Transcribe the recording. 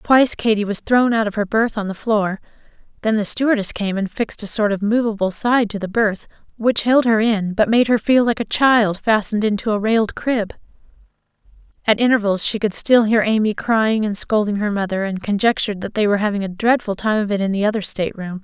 Twice Katie was thrown out of her berth on the floor. Then the stewardess came and fixed a sort of movable side to the berth, which held her in but made her feel like a child fastened into a railed crib. At intervals she could still hear Amy crying and scolding her mother, and conjectured that they were having a dreadful time of it in the other stateroom.